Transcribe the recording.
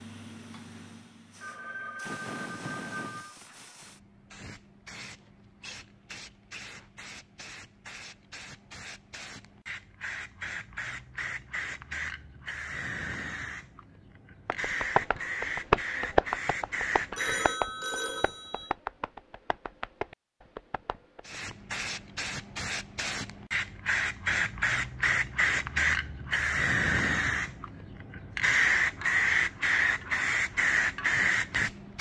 (no speech)